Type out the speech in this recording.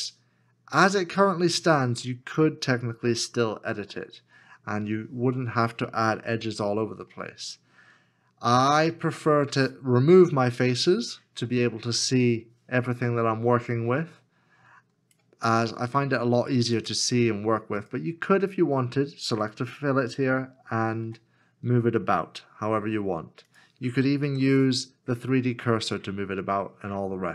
As it currently stands, you could technically still edit it, and you wouldn't have to add edges all over the place. I prefer to remove my faces to be able to see everything that I'm working with, as I find it a lot easier to see and work with. But you could, if you wanted, select a fillet here and move it about however you want. You could even use the 3D cursor to move it about and all the rest.